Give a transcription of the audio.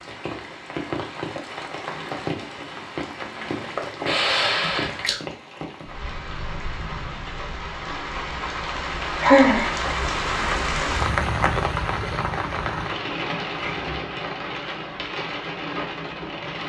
(no speech)